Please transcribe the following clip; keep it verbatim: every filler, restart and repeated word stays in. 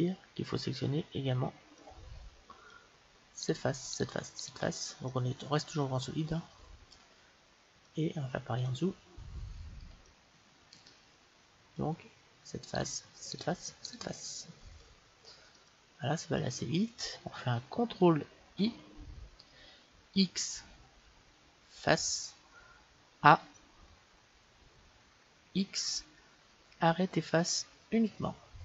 qu'il faut sélectionner également cette face, cette face, cette face. Donc on, est, on reste toujours en solide. Et on va faire pareil en dessous. Donc cette face, cette face, cette face. Voilà, ça va aller assez vite. On fait un contrôle I. X, face, A, X, arrête et face uniquement.